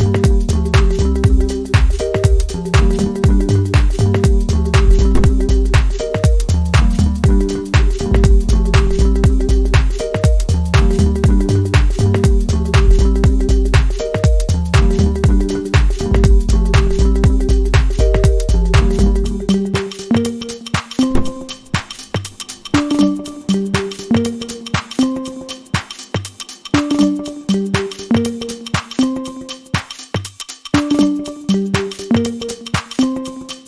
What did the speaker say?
(no speech)